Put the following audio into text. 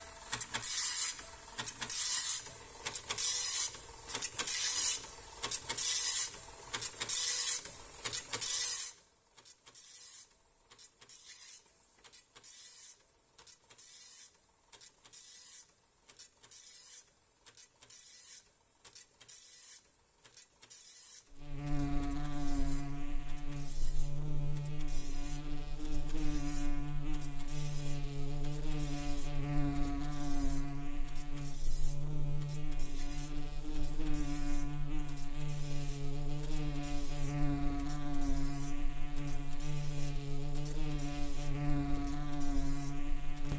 (no speech)